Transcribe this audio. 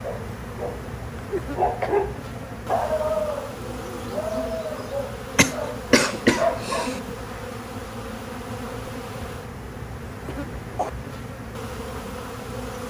(no speech)